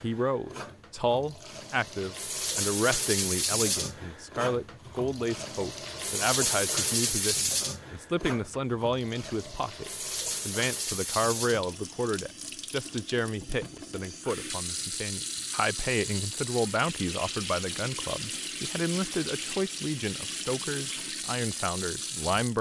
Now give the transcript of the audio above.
He rode, tall, active, and arrestingly elegant in a scarlet, gold-laced coat that advertised his new position, and slipping the slender volume into his pocket, advanced to the carved rail of the quarterdeck, just as Jeremy Pitt was setting foot upon the companion. High pay and considerable bounties offered by the gun clubs, he had enlisted a choice legion of stokers, iron founders, lime